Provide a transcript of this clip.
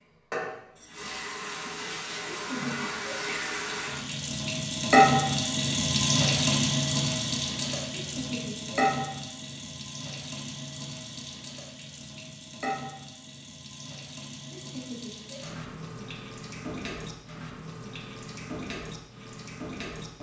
(no speech)